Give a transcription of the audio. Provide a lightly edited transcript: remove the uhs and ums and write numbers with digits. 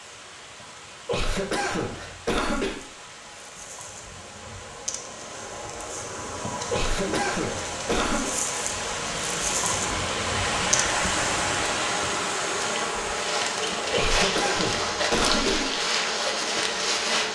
(no speech)